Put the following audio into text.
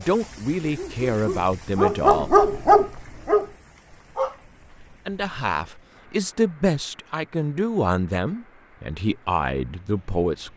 don't really care about them at all. And a half is the best I can do on them." And he eyed the poet's